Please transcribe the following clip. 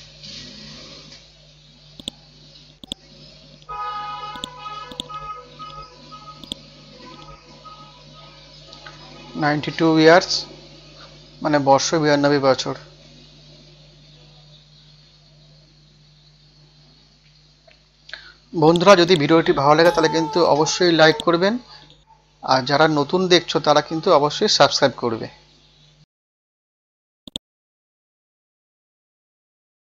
$92 years মানে বর্ষ 92 বছর। বন্ধুরা যদি ভিডিওটি ভালো লাগে তাহলে কিন্তু অবশ্যই লাইক করবেন, আর যারা নতুন দেখছো তারা কিন্তু অবশ্যই সাবস্ক্রাইব করবে।